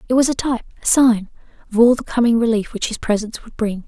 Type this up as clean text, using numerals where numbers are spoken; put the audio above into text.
It was a type, a sign, of all the coming relief which his presence would bring.